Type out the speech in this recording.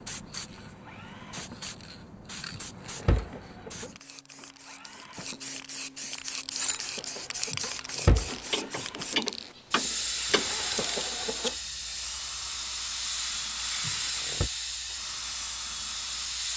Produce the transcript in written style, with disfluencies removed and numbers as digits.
(no speech)